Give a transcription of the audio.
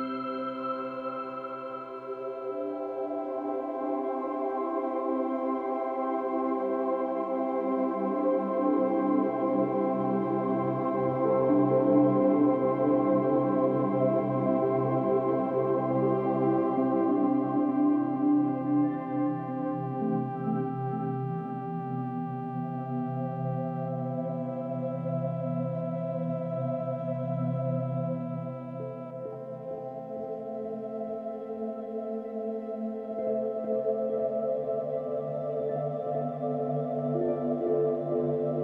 (no speech)